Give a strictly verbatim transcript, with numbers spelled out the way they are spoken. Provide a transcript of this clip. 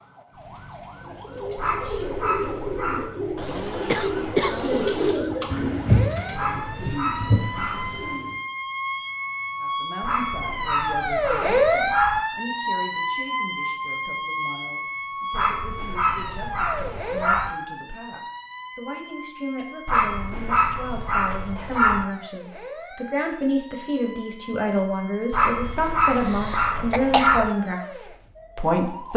Half the mountainside while the others were resting, and he carried the chafing dish for a couple of miles because it refused to adjust itself nicely to the path. The winding streamlet rippled along amidst wildflowers and trembling rushes. The ground beneath the feet of these two idle wanderers was a soft bed of moss and green sprouting grass. Point